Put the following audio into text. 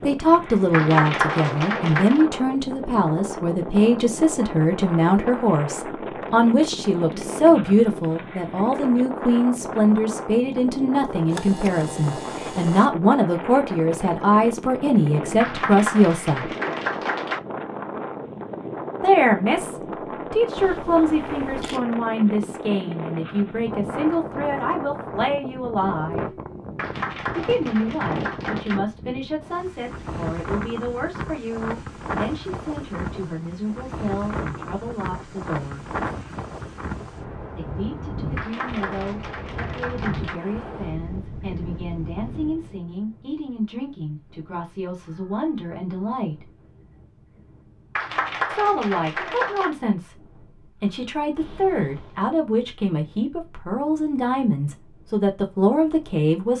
They talked a little while together and then returned to the palace, where the page assisted her to mount her horse, on which she looked so beautiful that all the new queen's splendors faded into nothing in comparison, and not one of the courtiers had eyes for any except Graciosa. "There, miss! Teach your clumsy fingers to unwind this skein, and if you break a single thread, I will flay you alive. Begin when you like, but you must finish at sunset, or it will be the worse for you." Then she sent her to her miserable cell and trouble locked the door. They leaped into the green meadow, separated into various bands, and began dancing and singing, eating and drinking, to Graciosa's wonder and delight. "It's all alike, what nonsense!" And she tried the third, out of which came a heap of pearls and diamonds, so that the floor of the cave was